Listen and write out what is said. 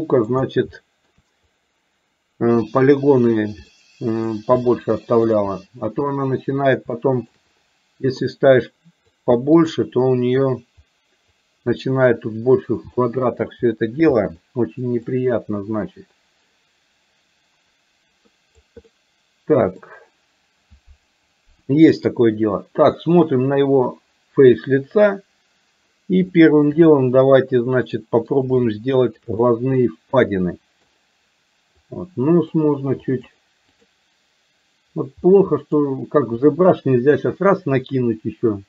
Значит, полигоны побольше оставляла. А то она начинает потом, если ставишь побольше, то у нее начинает тут больше в квадратах все это дело. Очень неприятно, значит. Так. Есть такое дело. Так, смотрим на его фейс лица. И первым делом давайте, значит, попробуем сделать глазные впадины. Вот, нос можно чуть. Вот плохо, что как в ZBrush нельзя сейчас раз накинуть еще.